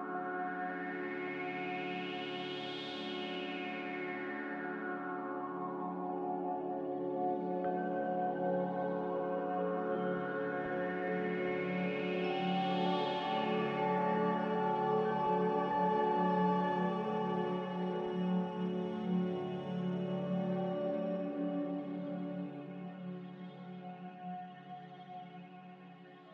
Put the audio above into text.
(no speech)